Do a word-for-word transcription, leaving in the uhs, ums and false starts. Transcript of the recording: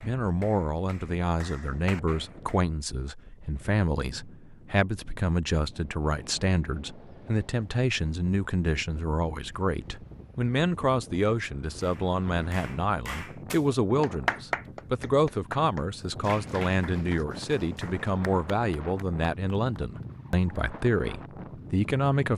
Men are moral under the eyes of their neighbors, acquaintances, and families. Habits become adjusted to right standards, and the temptations in new conditions are always great. When men crossed the ocean to settle on Manhattan Island, it was a wilderness. But the growth of commerce has caused the land in New York City to become more valuable than that in London. Explained by theory, the economic